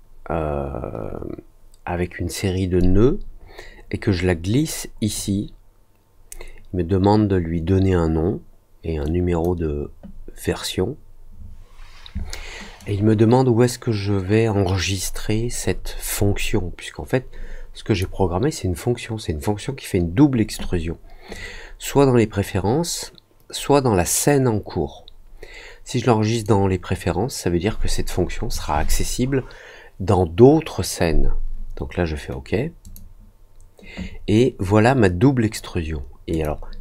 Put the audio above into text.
avec une série de nœuds et que je la glisse ici. Il me demande de lui donner un nom et un numéro de version. Et il me demande où est-ce que je vais enregistrer cette fonction, puisqu'en fait, ce que j'ai programmé, c'est une fonction. C'est une fonction qui fait une double extrusion, soit dans les préférences, soit dans la scène en cours. Si je l'enregistre dans les préférences, ça veut dire que cette fonction sera accessible dans d'autres scènes. Donc là, je fais OK. Et voilà ma double extrusion. Et alors,